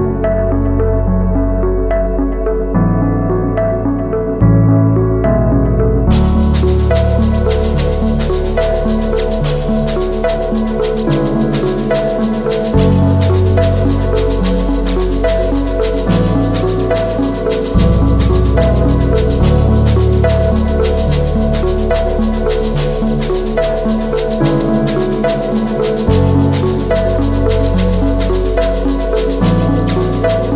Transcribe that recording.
(no speech)